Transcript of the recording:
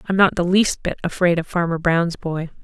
I'm not the least bit afraid of Farmer Brown's boy.